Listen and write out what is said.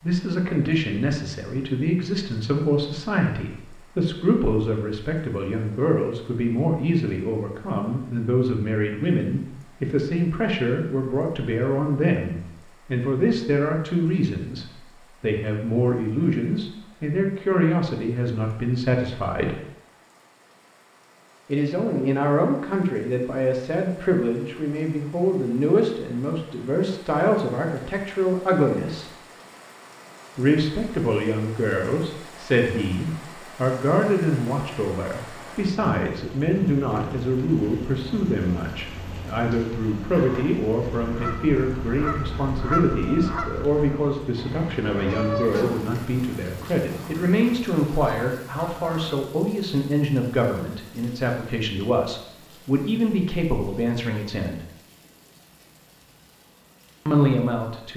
This is a condition necessary to the existence of our society. The scruples of respectable young girls could be more easily overcome than those of married women if the same pressure were brought to bear on them. And for this there are 2 reasons. They have more illusions, and their curiosity has not been satisfied. It is only in our own country that by a sad privilege we may behold the newest and most diverse styles of architectural ugliness. Respectable young girls, said he, are guarded and watched over. Besides, men do not, as a rule, pursue them much, either through probity or from a fear of great responsibilities, or because the seduction of a young girl would not be to their credit. It remains to inquire how far so odious an engine of government, in its application to us, would even be capable of answering its end. Commonly amount to